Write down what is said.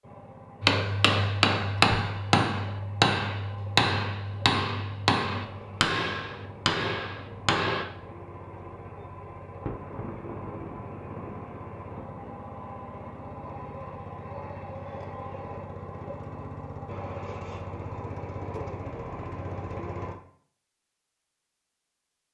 (no speech)